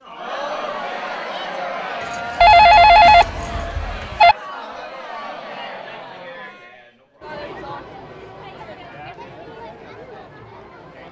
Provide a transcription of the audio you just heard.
(no speech)